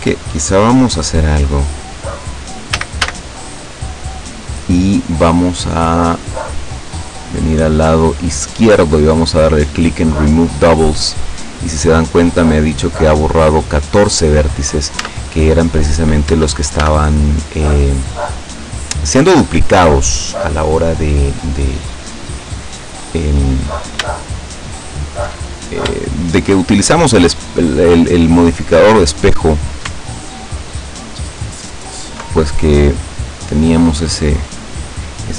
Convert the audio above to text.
que quizá vamos a hacer algo y vamos a venir al lado izquierdo y vamos a darle clic en Remove Doubles, y si se dan cuenta me ha dicho que ha borrado 14 vértices que eran precisamente los que estaban siendo duplicados a la hora de que utilizamos el modificador de espejo, pues que teníamos ese